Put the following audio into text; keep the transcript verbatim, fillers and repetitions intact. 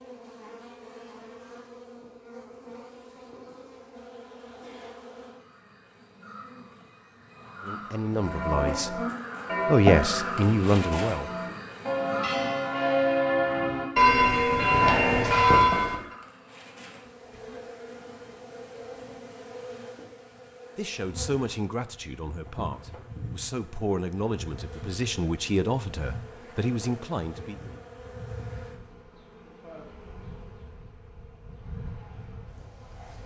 Any number of lies. Oh yes, he knew London well. This showed so much ingratitude on her part, was so poor an acknowledgement of the position which he had offered her, that he was inclined to be...